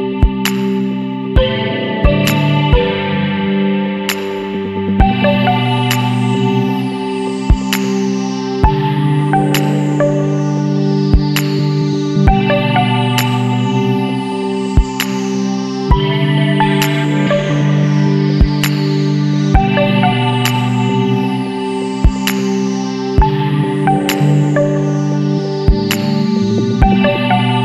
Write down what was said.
(no speech)